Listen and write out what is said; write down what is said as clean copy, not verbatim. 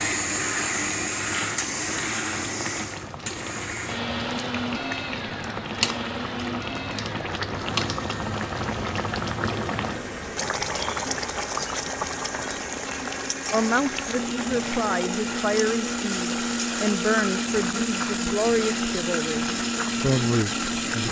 Or mount with eager pride his fiery steed, and burn for deeds of glorious chivalry.